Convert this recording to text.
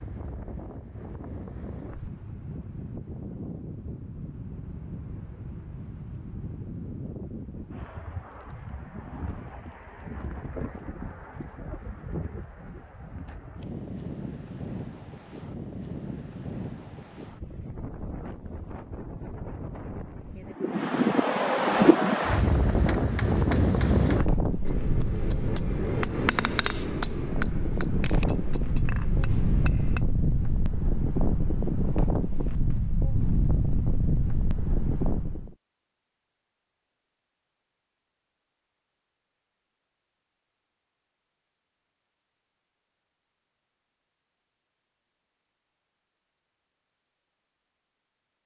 (no speech)